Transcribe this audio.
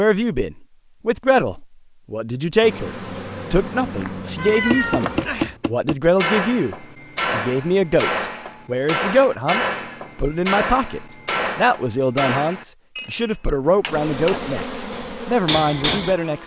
Where have you been? With Gretel. What did you take her? Took nothing. She gave me something. What did Gretel give you? She gave me a goat. Where is the goat, Hans? Put it in my pocket. That was ill done, Hans. You should have put a rope round the goat's neck. Never mind, we'll do better next time.